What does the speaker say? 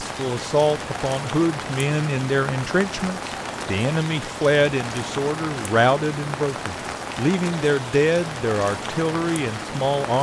will assault upon Hood's men in their entrenchments. The enemy fled in disorder, routed and broken, leaving their dead, their artillery, and small arms